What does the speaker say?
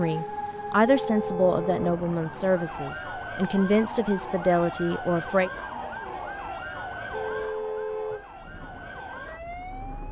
either sensible of that nobleman's services, and convinced of his fidelity, or afraid